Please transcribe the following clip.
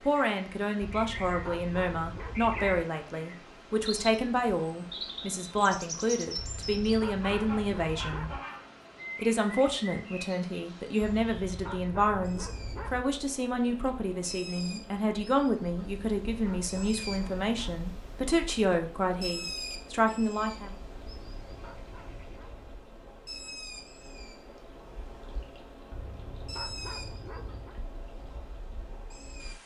Poor Anne could only blush horribly and murmur, "Not very lately," which was taken by all, Mrs. Blythe included, to be merely a maidenly evasion. "It is unfortunate," returned he, "that you have never visited the environs, for I wish to see my new property this evening, and had you gone with me, you could have given me some useful information." "Petruchio!" cried he, striking the light hammer.